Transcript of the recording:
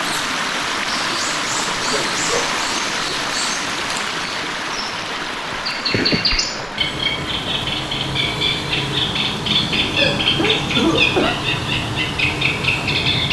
(no speech)